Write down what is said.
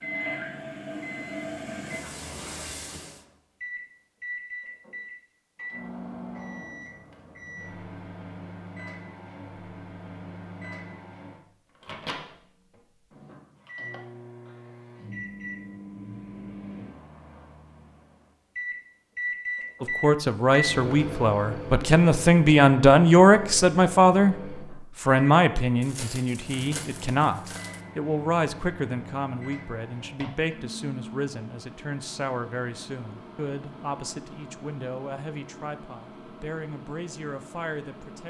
Quarts of rice or wheat flour. But can the thing be undone, Yorick? Said my father. For in my opinion, continued he, it cannot. It will rise quicker than common wheat bread, and should be baked as soon as risen, as it turns sour very soon. Good, opposite to each window, a heavy tripod, bearing a brazier of fire that protects